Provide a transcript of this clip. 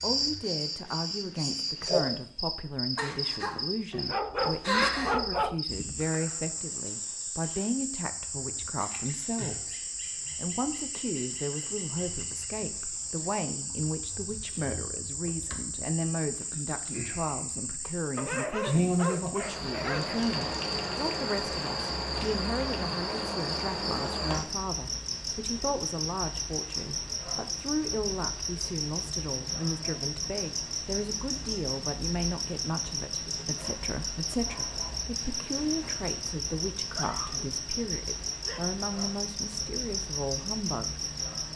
All who dared to argue against the current of popular and judicial delusion were instantly refuted very effectively by being attacked for witchcraft themselves. And once accused, there was little hope of escape. The way in which the witch murderers reasoned and their modes of conducting trials and procuring confessions were truly infernal. Like the rest of us, he inherited 100 drachmas from our father, which he thought was a large fortune, but through ill luck he soon lost it all and was driven to beg. There is a good deal, but you may not get much of it, etc., etc. The peculiar traits of the witchcraft of this period are among the most mysterious of all humbugs.